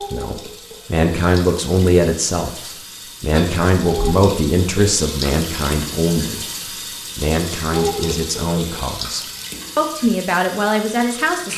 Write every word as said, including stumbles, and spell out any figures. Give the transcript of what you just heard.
No. Mankind looks only at itself. Mankind will promote the interests of mankind only. Mankind is its own cause. He spoke to me about it while I was at his house this